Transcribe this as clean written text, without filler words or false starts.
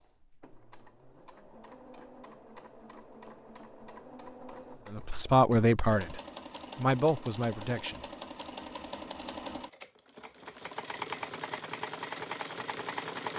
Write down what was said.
The spot where they parted. My bulk was my protection.